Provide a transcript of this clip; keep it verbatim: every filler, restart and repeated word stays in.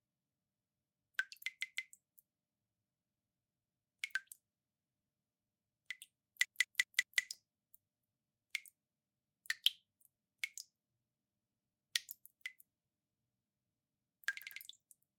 (no speech)